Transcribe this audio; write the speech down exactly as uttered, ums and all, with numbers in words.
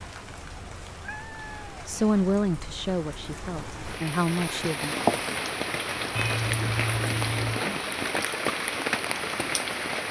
So unwilling to show what she felt and how much she had been.